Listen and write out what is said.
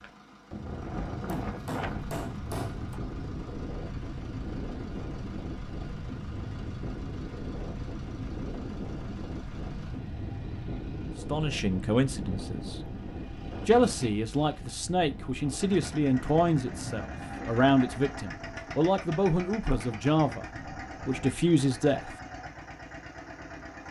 Astonishing coincidences. Jealousy is like the snake which insidiously entwines itself around its victim, or like the Bohun Upas of Java, which diffuses death.